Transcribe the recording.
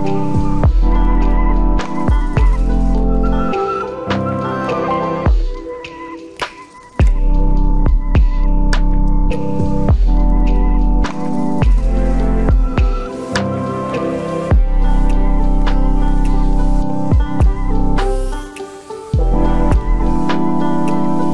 (no speech)